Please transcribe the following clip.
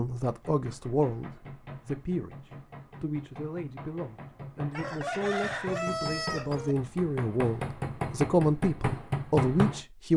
that august world, the peerage, to which the lady belonged, and which was so inexorably placed above the inferior world, the common people, of which he